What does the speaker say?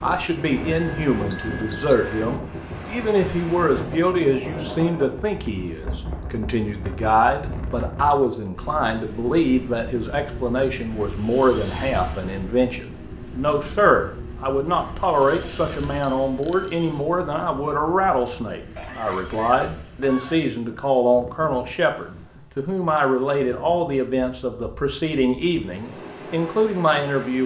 I should be inhuman to desert him, even if he were as guilty as you seem to think he is," continued the guide; but I was inclined to believe that his explanation was more than half an invention. "No, sir; I would not tolerate such a man on board any more than I would a rattlesnake," I replied; then ceasing to call on Colonel Shepard, to whom I related all the events of the preceding evening, including my interview